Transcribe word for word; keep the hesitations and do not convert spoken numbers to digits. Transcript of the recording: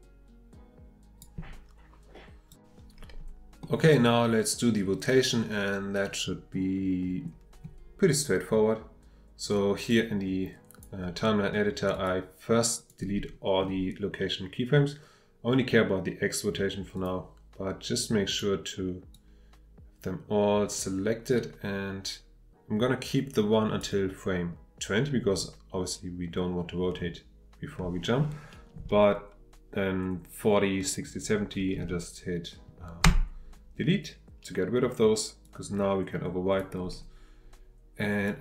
Okay, now let's do the rotation, and that should be pretty straightforward. So here in the uh, timeline editor, I first delete all the location keyframes. I only care about the X rotation for now, but just make sure to have them all selected, and I'm gonna keep the one until frame twenty because obviously we don't want to rotate before we jump. But then forty, sixty, seventy, and just hit uh, delete to get rid of those, because now we can override those. And